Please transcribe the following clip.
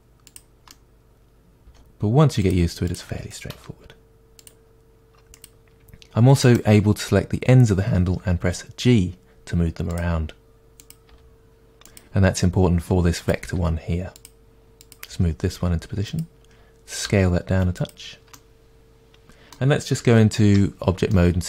But once you get used to it, it's fairly straightforward. I'm also able to select the ends of the handle and press G to move them around. And that's important for this vector one here. Let's move this one into position, scale that down a touch. And let's just go into object mode and